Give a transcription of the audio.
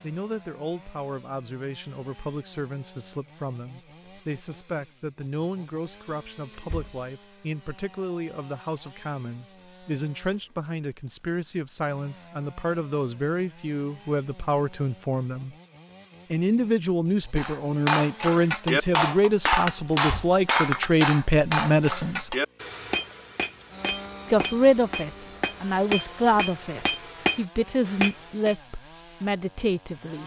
They know that their old power of observation over public servants has slipped from them. They suspect that the known gross corruption of public life, and particularly of the House of Commons, is entrenched behind a conspiracy of silence on the part of those very few who have the power to inform them. An individual newspaper owner might, for instance, have the greatest possible dislike for the trade in patent medicines. Got rid of it, and I was glad of it. He bit his lip meditatively.